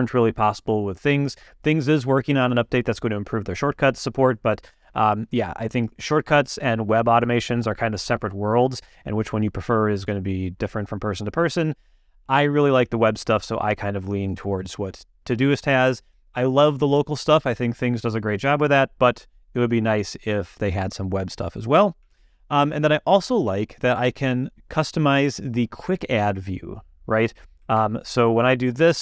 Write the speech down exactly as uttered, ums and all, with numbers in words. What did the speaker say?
really possible with Things. Things is working on an update that's going to improve their shortcuts support, but um, yeah, I think shortcuts and web automations are kind of separate worlds, and which one you prefer is going to be different from person to person. I really like the web stuff, so I kind of lean towards what Todoist has. I love the local stuff. I think Things does a great job with that, but it would be nice if they had some web stuff as well. Um, and then I also like that I can customize the quick add view, right? Um, so when I do this,